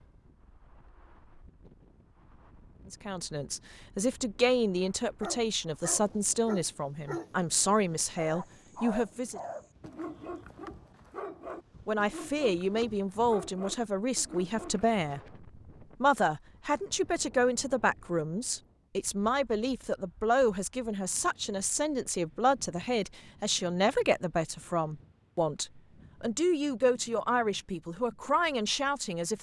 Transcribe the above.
His countenance, as if to gain the interpretation of the sudden stillness from him. I'm sorry, Miss Hale. You have visited when I fear you may be involved in whatever risk we have to bear. Mother, hadn't you better go into the back rooms? It's my belief that the blow has given her such an ascendancy of blood to the head as she'll never get the better from. And do you go to your Irish people who are crying and shouting as if